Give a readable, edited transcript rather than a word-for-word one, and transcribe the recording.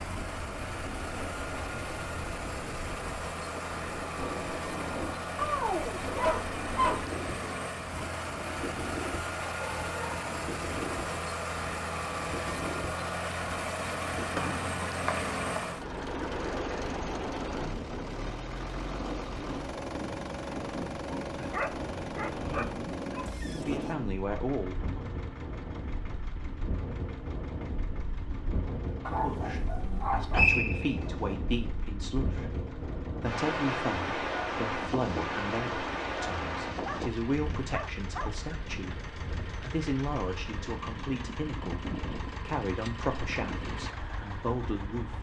Be a family where all push as pattering feet wade deep in slush, that every thumb, both flow and air, turns, is a real protection to the statue, and is enlarged into a complete pinnacle, carried on proper shafts and bouldered roof.